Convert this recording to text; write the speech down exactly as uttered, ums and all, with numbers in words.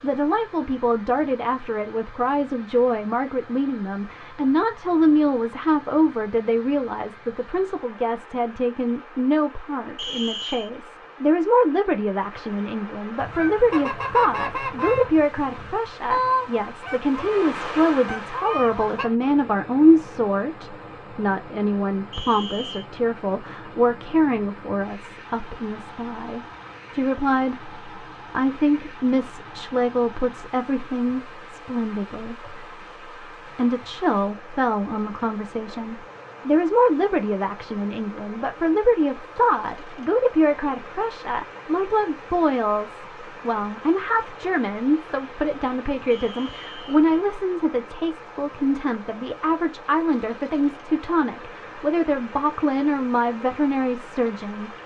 The delightful people darted after it with cries of joy, Margaret leading them, and not till the meal was half over did they realize that the principal guest had taken no part in the chase. There is more liberty of action in England, but for liberty of thought, go to bureaucratic Prussia. Yes, the continuous flow would be tolerable if a man of our own sort, not anyone pompous or tearful, were caring for us up in the sky. She replied, I think Miss Schlegel puts everything splendidly. And a chill fell on the conversation. There is more liberty of action in England, but for liberty of thought, go to bureaucratic Prussia. My blood boils. Well, I'm half German, so put it down to patriotism, when I listen to the tasteful contempt of the average islander for things Teutonic, whether they're Bocklin or my veterinary surgeon.